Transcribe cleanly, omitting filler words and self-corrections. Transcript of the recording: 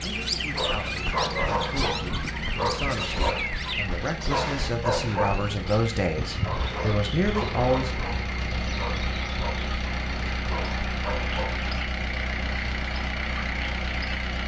and the recklessness of the sea robbers of those days. There was nearly always